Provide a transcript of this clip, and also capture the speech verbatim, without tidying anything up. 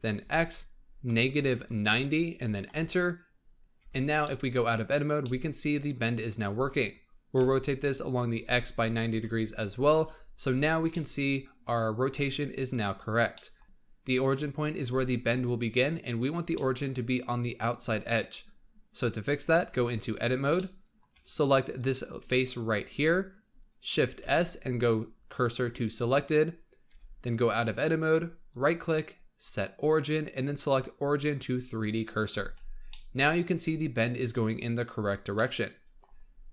then X, negative ninety, and then enter. And now if we go out of edit mode, we can see the bend is now working. We'll rotate this along the X by ninety degrees as well. So now we can see our rotation is now correct. The origin point is where the bend will begin, and we want the origin to be on the outside edge. So to fix that, go into edit mode, select this face right here, shift S and go cursor to selected, then go out of edit mode, right click, set origin, and then select origin to three D cursor. Now you can see the bend is going in the correct direction.